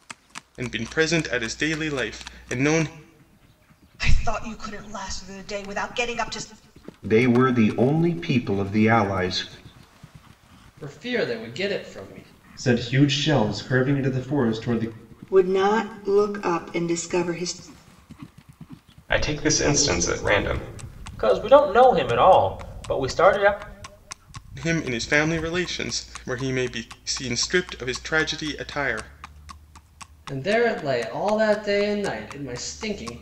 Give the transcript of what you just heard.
and been present at his daily life, and known... I thought you couldn't last through the day without getting up to... They were the only people of the Allies. For fear they would get it from me. Sent huge shells curving into the forest toward the... Would not look up and discover his... I take this instance at random. Because we don't know him at all, but we started out... him in his family relations, where he may be seen stripped of his tragedy attire. And there it lay all that day and night in my stinking...